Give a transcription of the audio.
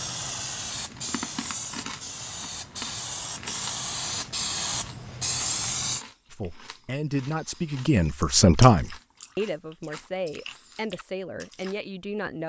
And did not speak again for some time. Native of Marseille and a sailor, and yet you do not know